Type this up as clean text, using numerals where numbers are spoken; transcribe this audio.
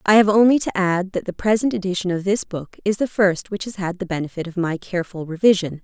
I have only to add that the present edition of this book is the first which has had the benefit of my careful revision.